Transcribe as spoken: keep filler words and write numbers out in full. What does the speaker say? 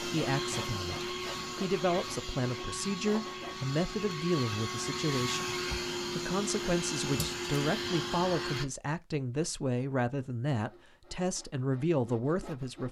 he acts upon it. He develops a plan of procedure, a method of dealing with the situation. The consequences which directly follow from his acting this way rather than that test and reveal the worth of his